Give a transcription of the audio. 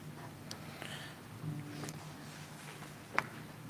(no speech)